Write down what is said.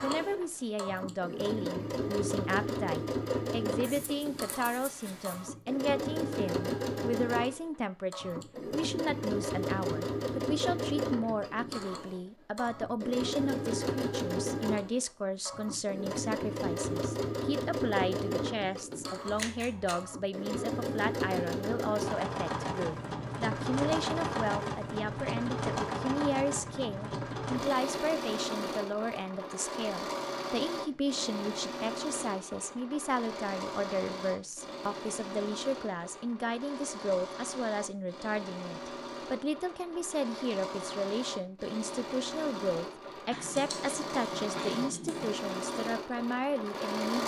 Whenever we see a young dog ailing, losing appetite, exhibiting catarrhal symptoms, and getting thin with a rising temperature, we should not lose an hour, but we shall treat more accurately about the oblation of these creatures in our discourse concerning sacrifices. Heat applied to the chests of long-haired dogs by means of a flat iron will also affect growth. The accumulation of wealth at the upper end of the pecuniary scale implies privation at the lower end of the scale. The inhibition which it exercises may be salutary or the reverse, office of the leisure class in guiding this growth as well as in retarding it. But little can be said here of its relation to institutional growth, except as it touches the institutions that are primarily and